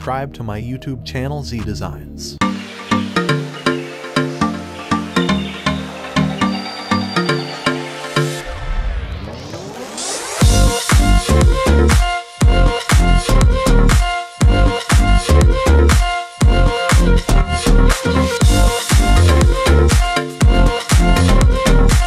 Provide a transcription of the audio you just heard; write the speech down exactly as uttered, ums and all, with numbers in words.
subscribe to my YouTube channel Z Designs.